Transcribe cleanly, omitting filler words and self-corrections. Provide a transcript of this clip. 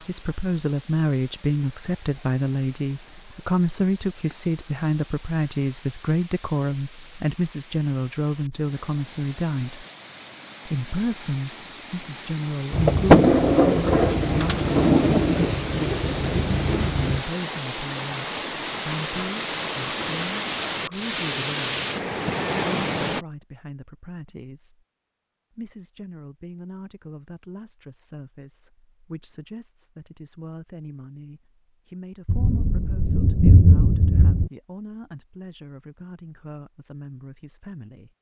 His proposal of marriage being accepted by the lady, the commissary took his seat behind the proprieties with great decorum, and Mrs. General drove until the commissary died. In person, Mrs. General improved his conversation much on the occasion, but dignified and imposing appearance, ample and slow, gravely delivered, drove us right behind the proprieties, Mrs. General being an article of that lustrous surface which suggests that it is worth any money. He made a formal proposal to be allowed to have the honour and pleasure of regarding her as a member of his family.